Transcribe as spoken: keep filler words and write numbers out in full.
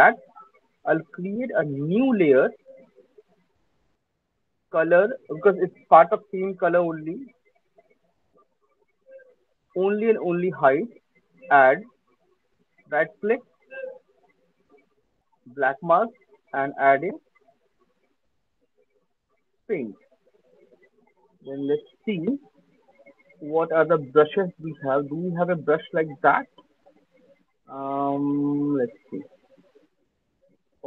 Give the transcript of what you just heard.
that, I'll create a new layer, color, because it's part of theme color only, only and only height, add, right click, black mask, and add a paint. Then let's see what are the brushes we have. Do we have a brush like that? Um, let's see.